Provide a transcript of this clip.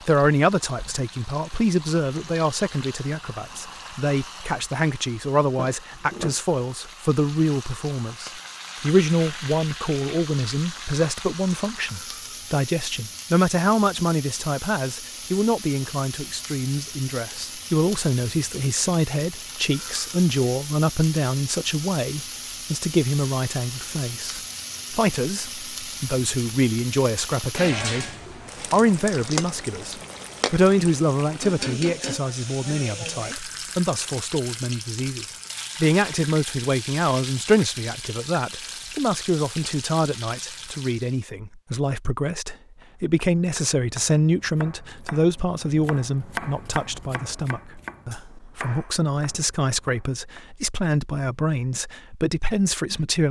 If there are any other types taking part, please observe that they are secondary to the acrobats. They catch the handkerchiefs or otherwise act as foils for the real performers. The original one-call organism possessed but one function: digestion. No matter how much money this type has, he will not be inclined to extremes in dress. You will also notice that his side head, cheeks and jaw run up and down in such a way as to give him a right-angled face. Fighters, those who really enjoy a scrap occasionally, are invariably musculars, but owing to his love of activity he exercises more than any other type, and thus forestalls many diseases. Being active most of his waking hours, and strenuously active at that, the muscular is often too tired at night to read anything. As life progressed, it became necessary to send nutriment to those parts of the organism not touched by the stomach. From hooks and eyes to skyscrapers is planned by our brains, but depends for its material